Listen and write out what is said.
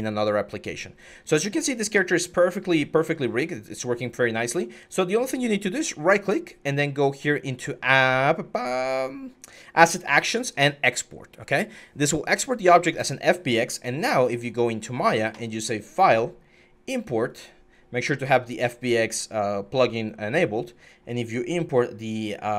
in another application. So as you can see, this character is perfectly rigged. It's working very nicely. So the only thing you need to do is right click and then go here into asset actions and export. Okay, this will export the object as an FBX. And now if you go into Maya and you say file, import, make sure to have the FBX plugin enabled. And if you import the